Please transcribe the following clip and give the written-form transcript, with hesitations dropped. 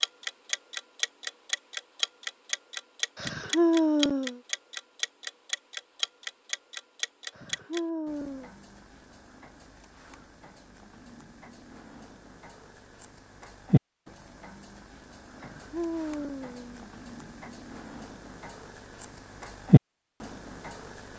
(no speech)